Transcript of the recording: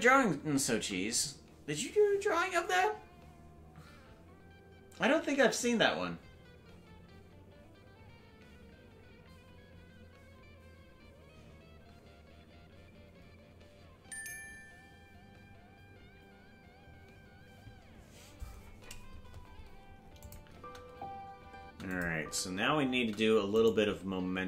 Drawing So Cheese. Did you do a drawing of that? I don't think I've seen that one. Alright, so now we need to do a little bit of momentum.